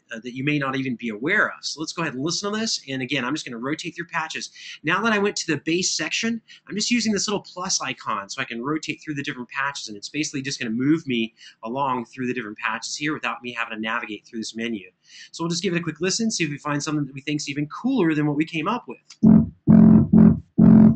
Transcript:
that you may not even be aware of. So let's go ahead and listen to this. And again, I'm just going to rotate through patches. Now that I went to the base section, I'm just using this little plus icon so I can rotate through the different patches. And it's basically just going to move me along through the different patches here without me having to navigate through this menu. So we'll just give it a quick listen, see if we find something that we think is even cooler than what we came up with.